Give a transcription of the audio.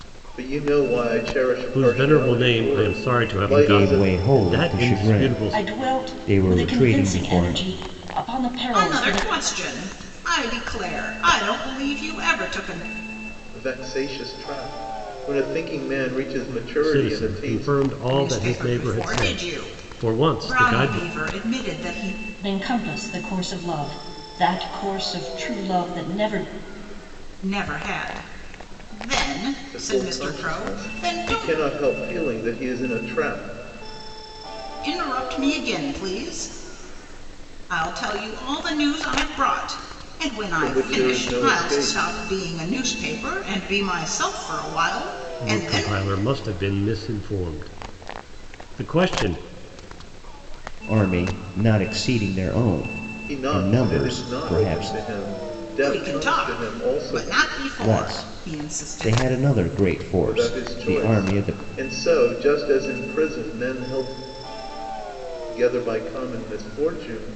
But you know why I cherish whose venerable name I am sorry to have forgotten. Gave way whole that indisputable. I dwelt they were retreating before upon the perils. Another question. I declare, I don't believe you ever took a vexatious trap. When a thinking man reaches maturity Citizen and confirmed all that his neighbor had said. For once, the guidebook admitted that he encompassed the course of love, that course of true love that never had. Then, said Mr. Crow, then don't... He cannot help feeling that he is in a trap. Interrupt me again, please. I'll tell you all the news I've brought, and when I've finished, I'll stop being a newspaper and be myself for a while, and then... The compiler must have been misinformed. The question... Army not exceeding their own, in numbers, perhaps. We can talk, but not before. Less. He insisted. They had another great force, the army of the... And so, just as in prison men held together by common misfortune,